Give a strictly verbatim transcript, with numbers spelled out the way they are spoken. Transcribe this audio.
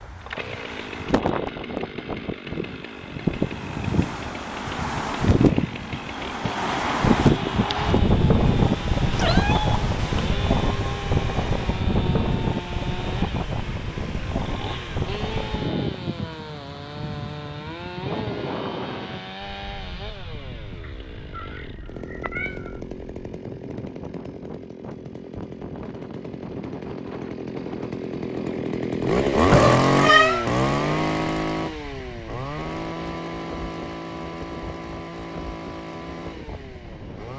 (no speech)